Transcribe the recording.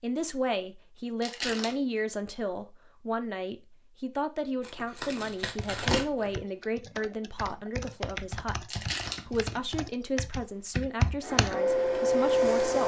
In this way, he lived for many years until, one night, he thought that he would count the money he had hidden away in the great earthen pot under the floor of his hut. Who was ushered into his presence soon after sunrise was much more so.